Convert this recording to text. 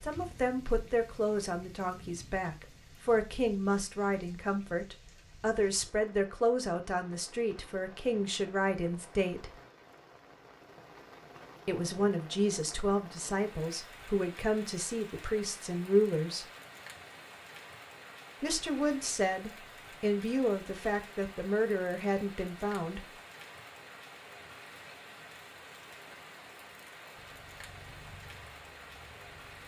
Some of them put their clothes on the donkey's back, for a king must ride in comfort. Others spread their clothes out on the street, for a king should ride in state. It was one of Jesus' 12 disciples who had come to see the priests and rulers. Mr. Woods said, in view of the fact that the murderer hadn't been found,